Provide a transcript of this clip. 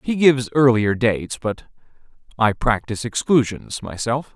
He gives earlier dates, but I practice exclusions myself.